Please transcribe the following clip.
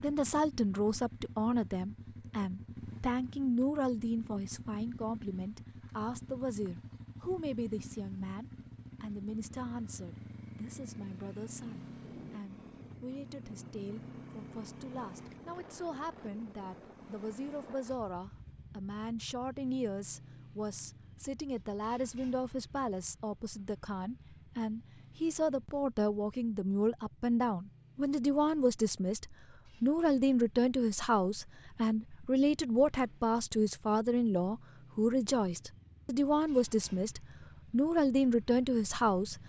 Then the Sultan rose up to honor them, and, thanking Nur al Din for his fine compliment, asked the Wazir, "Who may be this young man?" And the minister answered, "This is my brother's son," and related his tale from first to last. Now it so happened that the Wazir of Bassorah, a man short in years, was sitting at the lattice window of his palace opposite the Khan, and he saw the porter walking the mule up and down. When the Diwan was dismissed, Nur al Din returned to his house and related what had passed to his father-in-law, who rejoiced. The Diwan was dismissed. Nur al Din returned to his house